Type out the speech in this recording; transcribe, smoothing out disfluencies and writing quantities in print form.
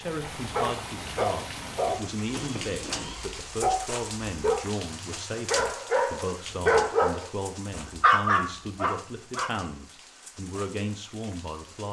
Cherokee Barbecue cart was an even bet that the first 12 men drawn were safer for both sides than the 12 men who finally stood with uplifted hands and were again swarmed by the flies.